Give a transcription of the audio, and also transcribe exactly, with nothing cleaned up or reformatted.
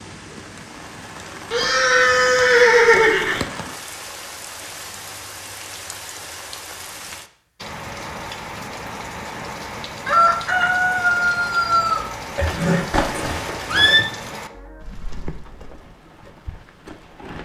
(no speech)